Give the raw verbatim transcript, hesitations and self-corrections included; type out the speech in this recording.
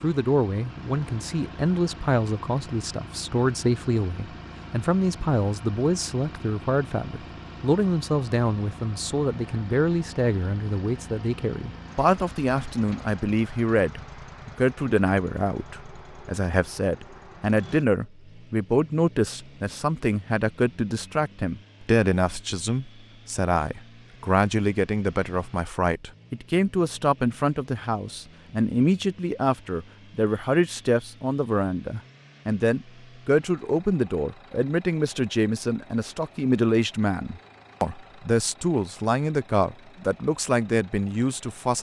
Through the doorway, one can see endless piles of costly stuff stored safely away, and from these piles the boys select the required fabric, loading themselves down with them so that they can barely stagger under the weights that they carry. Part of the afternoon I believe he read. Gertrude and I were out, as I have said, and at dinner we both noticed that something had occurred to distract him. "Dead enough, Chisholm," said I, gradually getting the better of my fright. It came to a stop in front of the house, and immediately after there were hurried steps on the veranda. And then Gertrude opened the door, admitting Mister Jameson and a stocky middle-aged man. "There's tools lying in the car that looks like they had been used to fuss